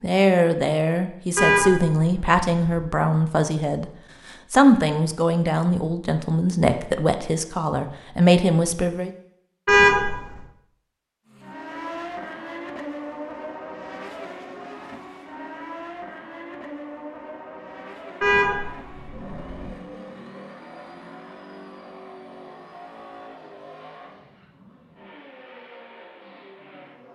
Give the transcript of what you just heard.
There, there, he said soothingly, patting her brown fuzzy head. Something was going down the old gentleman's neck that wet his collar, and made him whisper very...